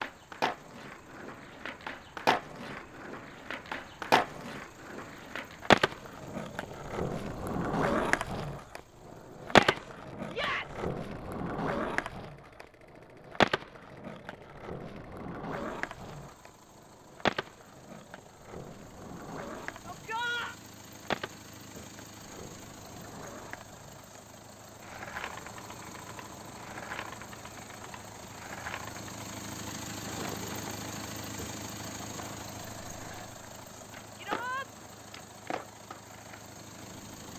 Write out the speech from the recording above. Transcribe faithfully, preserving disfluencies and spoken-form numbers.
(no speech)